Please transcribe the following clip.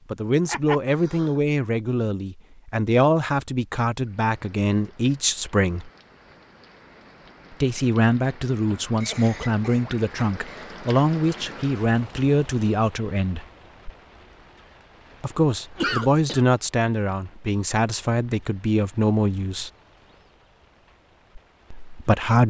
but the winds blow everything away regularly, and they all have to be carted back again each spring." Stacy ran back to the roots, once more clambering to the trunk, along which he ran clear to the outer end. Of course, the boys did not stand around, being satisfied they could be of no more use. But hard